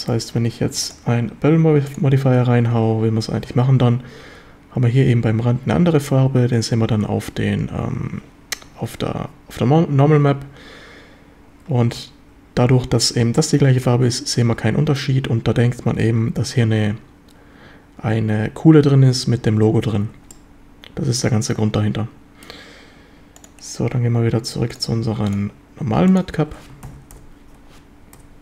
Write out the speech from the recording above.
Das heißt, wenn ich jetzt ein Bevel Modifier reinhaue, wie wir es eigentlich machen dann, haben wir hier eben beim Rand eine andere Farbe, den sehen wir dann auf der Normal Map. Und dadurch, dass eben das die gleiche Farbe ist, sehen wir keinen Unterschied und da denkt man eben, dass hier eine Kuhle drin ist mit dem Logo drin. Das ist der ganze Grund dahinter. So, dann gehen wir wieder zurück zu unserem normalen Matcap.